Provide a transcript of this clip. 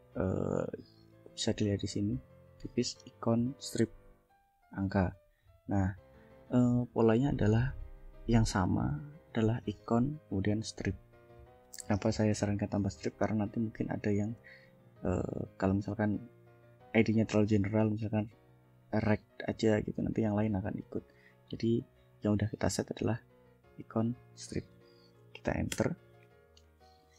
bisa dilihat di sini tipis ikon strip angka. Nah, polanya adalah yang sama, adalah ikon kemudian strip. Kenapa saya sarankan tambah strip? Karena nanti mungkin ada yang kalau misalkan ID-nya terlalu general, misalkan rect aja gitu, nanti yang lain akan ikut. Jadi yang udah kita set adalah ikon strip. Kita enter.